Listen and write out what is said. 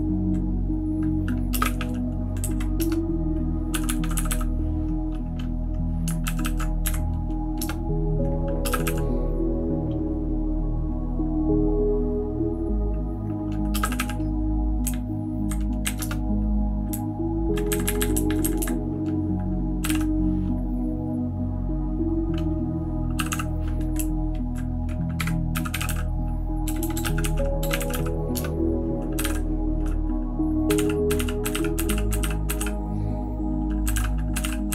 (no speech)